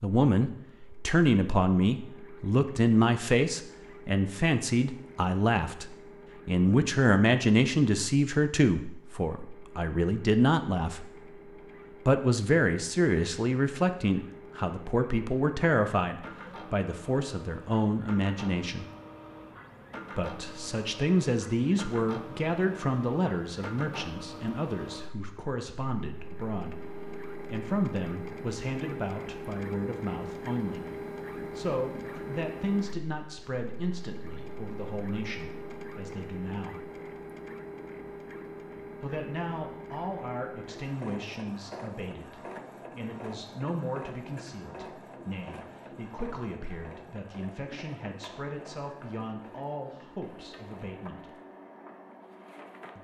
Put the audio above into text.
The woman, turning upon me, looked in my face, and fancied I laughed, in which her imagination deceived her too, for I really did not laugh, but was very seriously reflecting how the poor people were terrified by the force of their own imagination. But such things as these were gathered from the letters of merchants and others who corresponded abroad, and from them was handed about by word of mouth only, so that things did not spread instantly over the whole nation, as they do now. So that now all our extenuations abated, and it was no more to be concealed. Nay, it quickly appeared that the infection had spread itself beyond all hopes of abatement.